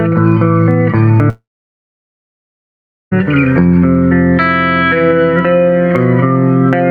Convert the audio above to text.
(no speech)